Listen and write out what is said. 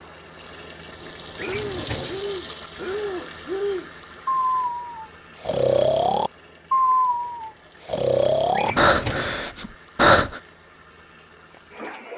(no speech)